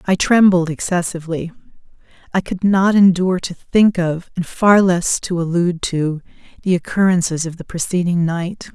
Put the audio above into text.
I trembled excessively. I could not endure to think of, and far less to allude to, the occurrences of the preceding night.